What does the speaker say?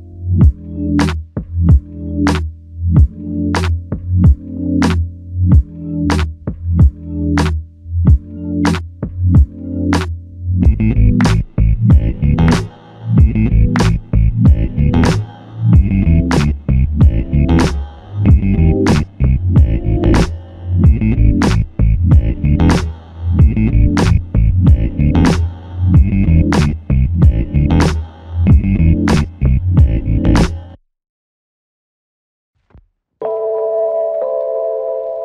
(no speech)